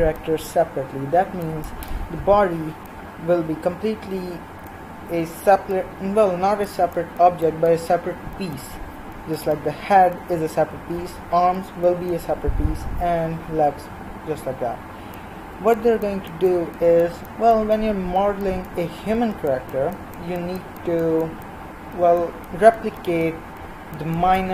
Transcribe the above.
reactors separately. That means the body will be completely a separate, well, not a separate object, but a separate piece. Just like the head is a separate piece, arms will be a separate piece, and legs just like that. What they're going to do is, well, when you're modeling a human character, you need to, well, replicate the minor